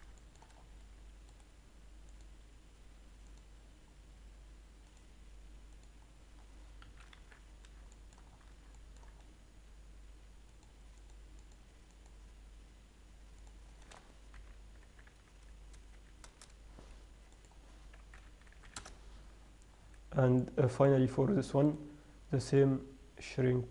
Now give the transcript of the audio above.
And finally for this one, the same shrink